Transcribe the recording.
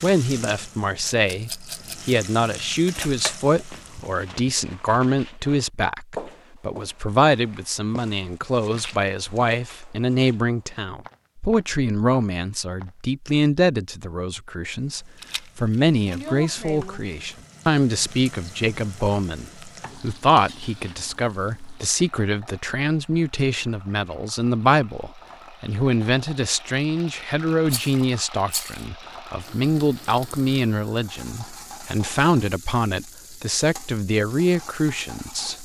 When he left Marseille, he had not a shoe to his foot or a decent garment to his back, but was provided with some money and clothes by his wife in a neighboring town. Poetry and romance are deeply indebted to the Rosicrucians for many a graceful creation. Time to speak of Jacob Boehme, who thought he could discover the secret of the transmutation of metals in the Bible, and who invented a strange heterogeneous doctrine of mingled alchemy and religion, and founded upon it the sect of the Rosicrucians.